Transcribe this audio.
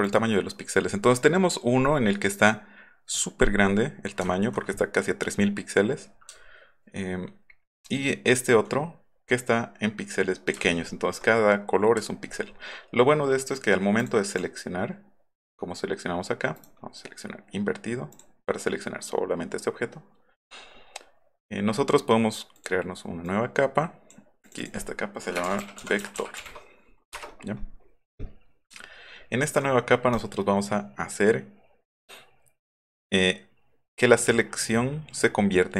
por el tamaño de los píxeles. Entonces tenemos uno en el que está súper grande el tamaño, porque está casi a 3000 píxeles. Y este otro que está en píxeles pequeños. Entonces cada color es un píxel. Lo bueno de esto es que al momento de seleccionar, como seleccionamos acá, vamos a seleccionar invertido para seleccionar solamente este objeto. Nosotros podemos crearnos una nueva capa. Aquí esta capa se llama vector. ¿Ya? En esta nueva capa nosotros vamos a hacer que la selección se convierta